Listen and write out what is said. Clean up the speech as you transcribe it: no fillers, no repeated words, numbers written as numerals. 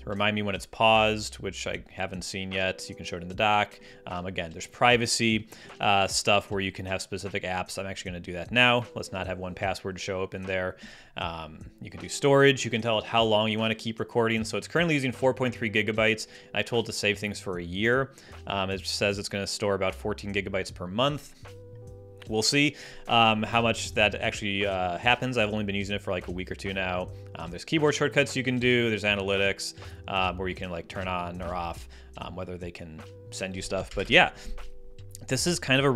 to remind me when it's paused, which I haven't seen yet. You can show it in the dock. Again, there's privacy stuff where you can have specific apps. I'm actually going to do that now. Let's not have 1Password show up in there. You can do storage. You can tell it how long you want to keep recording. So it's currently using 4.3 gigabytes. I told it to save things for a year. It says it's going to store about 14 gigabytes per month. We'll see how much that actually happens. I've only been using it for like a week or two now. There's keyboard shortcuts you can do. There's analytics where you can like turn on or off whether they can send you stuff. But yeah, this is kind of a